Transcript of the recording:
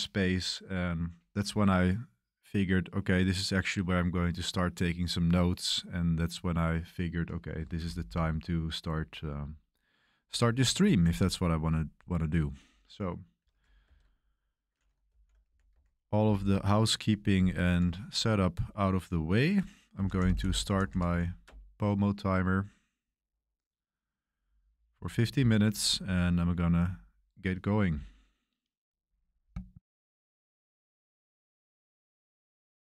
space. That's when I figured, okay, this is actually where I'm going to start taking some notes. And that's when I figured, okay, this is the time to start this stream if that's what I want to do. So all of the housekeeping and setup out of the way, I'm going to start my Pomo timer for 50 minutes and I'm gonna get going.